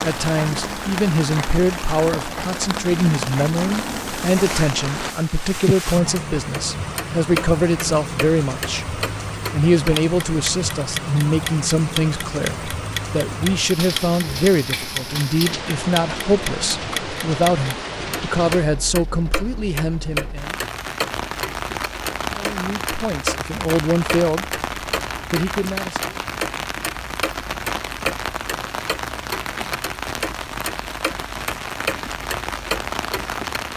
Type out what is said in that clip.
At times, even his impaired power of concentrating his memory and attention on particular points of business has recovered itself very much, and he has been able to assist us in making some things clear that we should have found very difficult indeed, if not hopeless, without him. The cobbler had so completely hemmed him in. New points if an old one failed, that he could not escape.